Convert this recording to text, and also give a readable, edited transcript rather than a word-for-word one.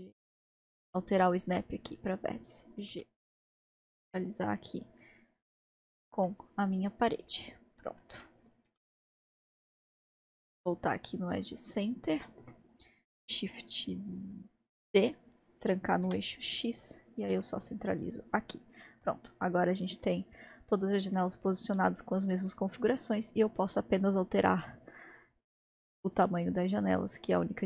alterar o snap aqui para vértice G. Realizar aqui com a minha parede. Pronto. Voltar aqui no Edge Center. Shift D. Trancar no eixo X. E aí eu só centralizo aqui. Pronto. Agora a gente tem todas as janelas posicionadas com as mesmas configurações. E eu posso apenas alterar o tamanho das janelas, que é a única